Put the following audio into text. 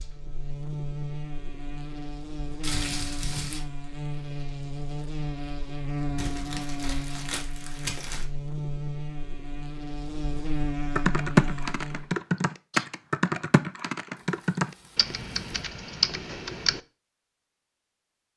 (no speech)